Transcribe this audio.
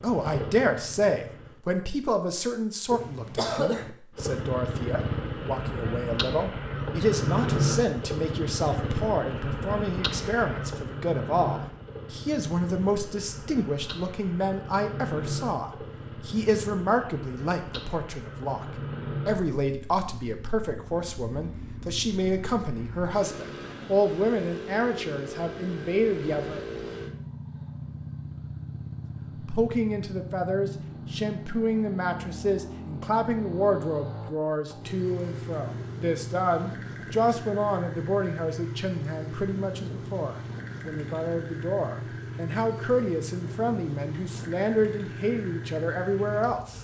"Oh, I dare say! When people of a certain sort look at you," said Dorothea, walking away a little, "it is not a sin to make yourself poor in performing experiments for the good of all. He is one of the most distinguished looking men I ever saw. He is remarkably like the portrait of Locke. Every lady ought to be a perfect horsewoman, that she may accompany her husband. Old women and amateurs have invaded the other, poking into the feathers, shampooing the mattresses, and clapping the wardrobe drawers to and fro." This done, Joss went on at the boarding house at Cheltenham pretty much as before, when they got out of the door. And how courteous and friendly men who slandered and hated each other everywhere else!